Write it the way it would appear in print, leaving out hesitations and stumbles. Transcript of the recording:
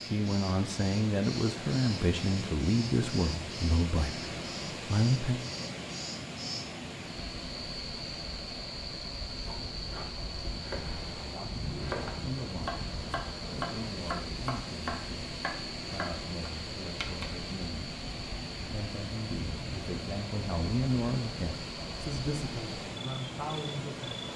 He went on saying that it was her ambition to leave this world no brighter. Smiling face. This is discipline.